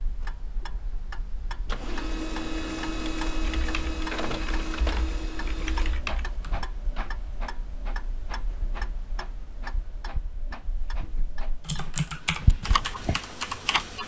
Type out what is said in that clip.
(no speech)